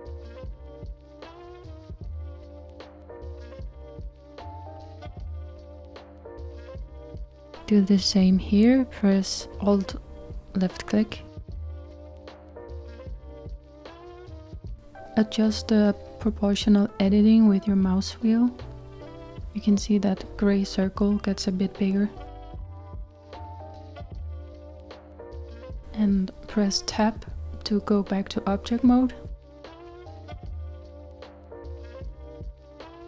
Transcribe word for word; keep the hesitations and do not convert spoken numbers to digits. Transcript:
Do the same here, press Alt left click. Adjust the proportional editing with your mouse wheel. You can see that gray circle gets a bit bigger. And press Tab to go back to object mode.